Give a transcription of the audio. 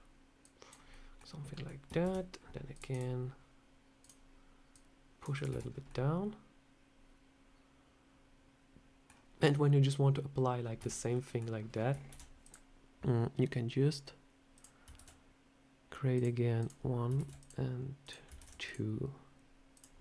something like that. Then again, push a little bit down. And when you just want to apply like the same thing like that, you can just create again 1 and 2